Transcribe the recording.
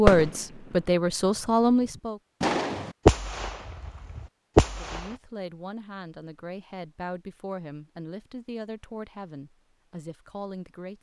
words, but they were so solemnly spoken that the youth laid one hand on the grey head bowed before him and lifted the other toward heaven, as if calling the great